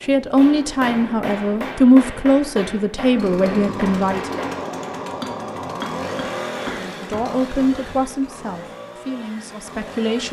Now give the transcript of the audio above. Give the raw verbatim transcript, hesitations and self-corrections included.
She had only time, however, to move closer to the table where he had been writing. When the door opened, it was himself. Feelings or speculation